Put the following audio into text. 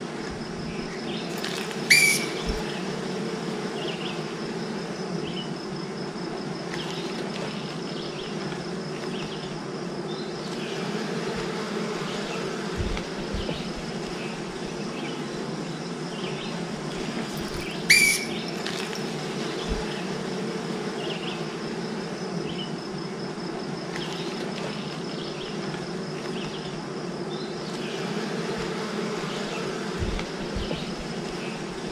(no speech)